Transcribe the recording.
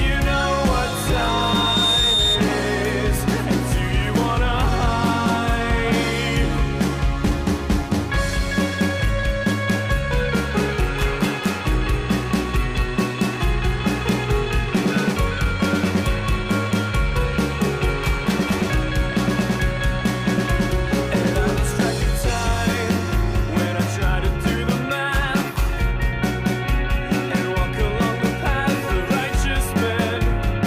(no speech)